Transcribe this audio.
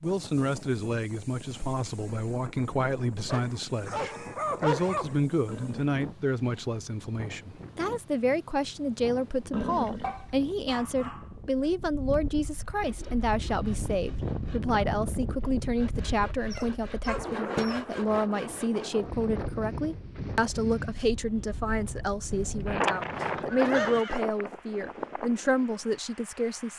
Wilson rested his leg as much as possible by walking quietly beside the sledge. The result has been good, and tonight there is much less inflammation. That is the very question the jailer put to Paul, and he answered, "Believe on the Lord Jesus Christ, and thou shalt be saved," replied Elsie, quickly turning to the chapter and pointing out the text with her finger that Laura might see that she had quoted it correctly. He cast a look of hatred and defiance at Elsie as he went out, that made her grow pale with fear, then tremble so that she could scarcely